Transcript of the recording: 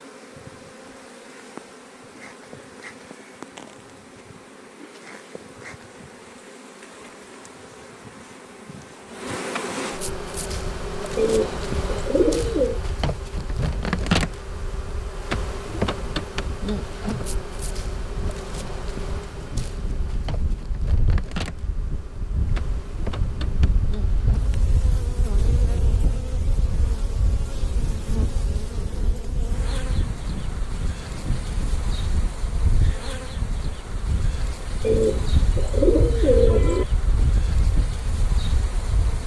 (no speech)